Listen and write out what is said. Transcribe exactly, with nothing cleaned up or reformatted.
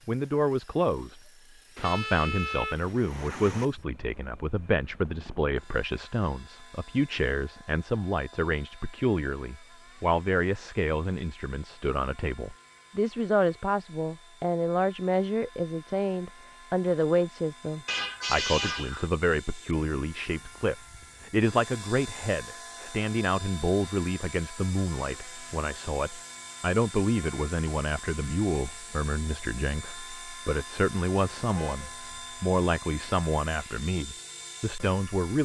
When the door was closed, Tom found himself in a room which was mostly taken up with a bench for the display of precious stones, a few chairs, and some lights arranged peculiarly, while various scales and instruments stood on a table. This result is possible, and in large measure is attained under the weight system. I caught a glimpse of a very peculiarly shaped cliff. It is like a great head, standing out in bold relief against the moonlight. When I saw it, "I don't believe it was anyone after the mule," murmured Mister Jenks. "But it certainly was someone. More likely someone after me." The stones were really